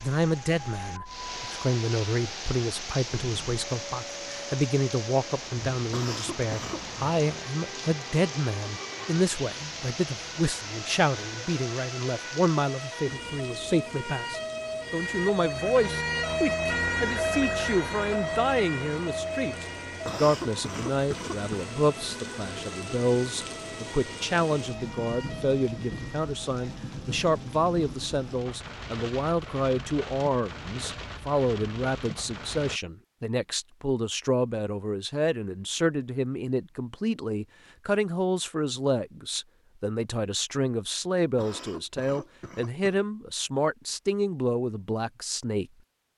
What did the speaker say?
"Then I am a dead man," exclaimed the notary, putting his pipe into his waistcoat pocket and beginning to walk up and down the room in despair. "I am a dead man. In this way, by dint of whistling and shouting and beating right and left, 1 mile of the fatal 3 was safely passed. Don't you know my voice? Quick, I beseech you, for I am dying here in the street." The darkness of the night, the rattle of hoofs, the clash of the bells, the quick challenge of the guard, the failure to give the countersign, the sharp volley of the sentinels, and the wild cry "to arms" followed in rapid succession. They next pulled a straw bed over his head and inserted him in it completely, cutting holes for his legs. Then they tied a string of sleigh bells to his tail and hit him a smart, stinging blow with a black snake.